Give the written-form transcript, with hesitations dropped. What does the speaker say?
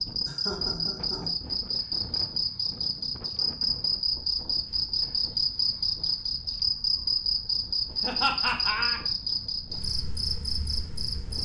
Ha ha ha ha!